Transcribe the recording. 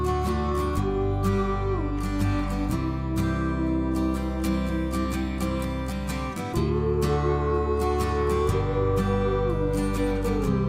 (no speech)